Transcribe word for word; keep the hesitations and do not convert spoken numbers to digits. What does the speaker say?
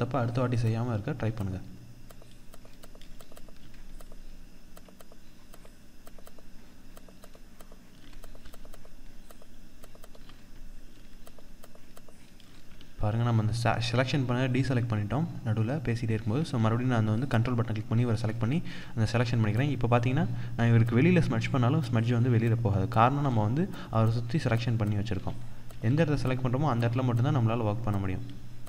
தப்பா அடுத்த வாட்டி செய்யாமல் இருக்க ட்ரை பண்ணுங்கள். பாருங்கள், நம்ம அந்த செலெக்ஷன் பண்ண டீசெலக்ட் பண்ணிட்டோம் நடுவில் பேசிகிட்டே இருக்கும்போது. ஸோ மறுபடியும் நான் வந்து கண்ட்ரோல் பட்டன் கிளிக் பண்ணி இவரை செலக்ட் பண்ணி அந்த செலெக்ஷன் பண்ணிக்கிறேன். இப்போ பார்த்தீங்கன்னா நான் இவருக்கு வெளியில் ஸ்மட்ச் பண்ணாலும் ஸ்மட்ச் வந்து வெளியில் போகாது. காரணம் நம்ம வந்து அவரை சுற்றி செலெக்ஷன் பண்ணி வச்சுருக்கோம். எந்த இடத்துல செலக்ட் பண்ணுறோமோ அந்த இடத்துல மட்டும்தான் நம்மளால் ஒர்க் பண்ண முடியும்.